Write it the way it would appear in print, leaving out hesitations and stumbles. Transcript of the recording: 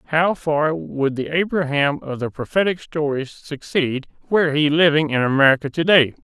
How far would the Abraham of the prophetic stories succeed were he living in America today?